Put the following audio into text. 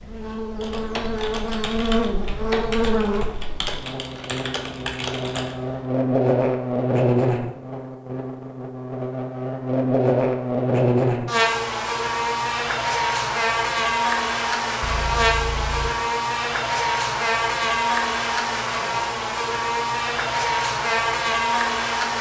(no speech)